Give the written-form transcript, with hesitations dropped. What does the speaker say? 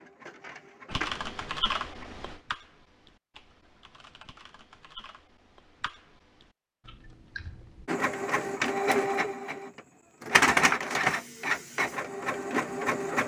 (no speech)